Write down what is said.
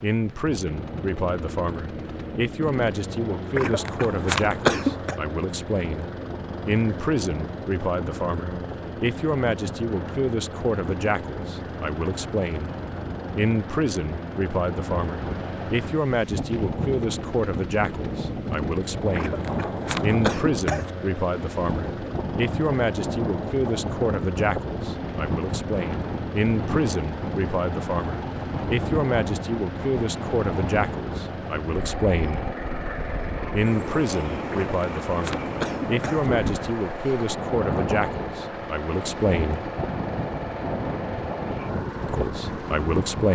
"In prison," replied the farmer. "If your majesty will clear this court of the jackals, I will explain." "In prison," replied the farmer. "If your majesty will clear this court of the jackals, I will explain." "In prison," replied the farmer. "If your majesty will clear this court of the jackals, I will explain." "In prison," replied the farmer. "If your majesty will clear this court of the jackals, I will explain." "In prison," replied the farmer. "If your majesty will clear this court of the jackals, I will explain." "In prison," replied the farmer. "If your majesty will clear this court of the jackals, I will explain." I will explain.